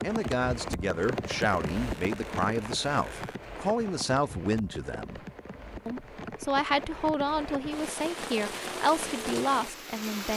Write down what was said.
And the gods together, shouting, made the cry of the south, calling the south wind to them. So I had to hold on till he was safe here, else he'd be lost and then